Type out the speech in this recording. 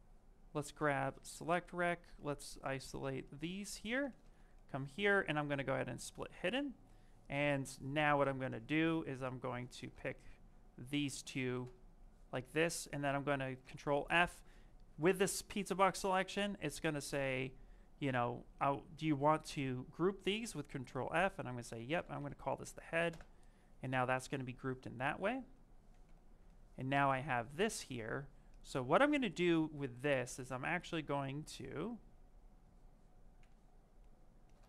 Let's grab select rec. Let's isolate these here. Come here, and I'm going to go ahead and split hidden. And now what I'm going to do is I'm going to pick these two like this, and then I'm going to Control F. With this pizza box selection, it's going to say, you know, do you want to group these with Control F? And I'm going to say, yep, I'm going to call this the head. And now that's going to be grouped in that way. And now I have this here. So what I'm going to do with this is I'm actually going to